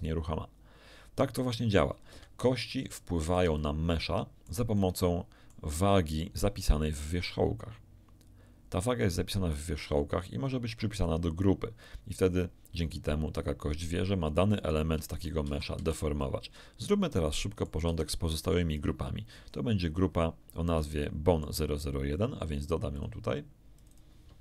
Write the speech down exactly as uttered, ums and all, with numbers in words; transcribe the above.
nieruchoma. Tak to właśnie działa. Kości wpływają na mesza za pomocą wagi zapisanej w wierzchołkach. Ta waga jest zapisana w wierzchołkach i może być przypisana do grupy. I wtedy dzięki temu taka kość wie, że ma dany element takiego mesza deformować. Zróbmy teraz szybko porządek z pozostałymi grupami. To będzie grupa o nazwie B O N zero zero jeden, a więc dodam ją tutaj.